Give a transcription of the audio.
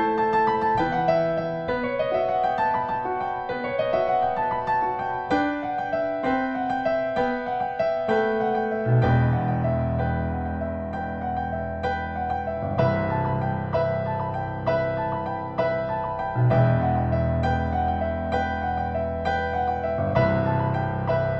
(no speech)